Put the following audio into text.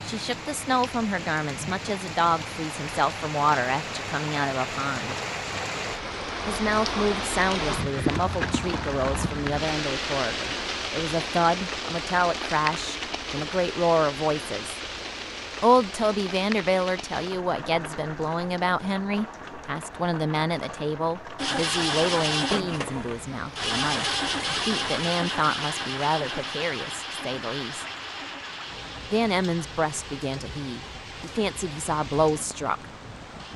She shook the snow from her garments, much as a dog frees himself from water after coming out of a pond. His mouth moved soundlessly as a muffled shriek arose from the other end of the corridor. There was a thud, a metallic crash, and a great roar of voices. "Old Toby Vanderveiler tell you what Ged's been blowing about, Henry?" asked one of the men at the table, busy ladling beans into his mouth with a knife, a feat that Nan thought must be rather precarious, to say the least. Van Emmon's breast began to heave. He fancied he saw blows struck.